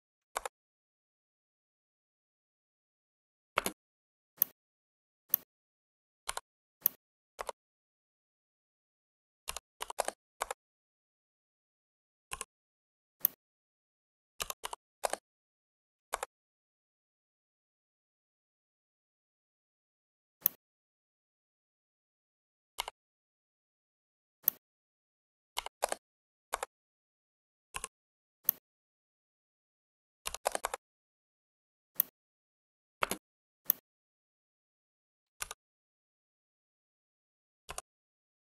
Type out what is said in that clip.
(no speech)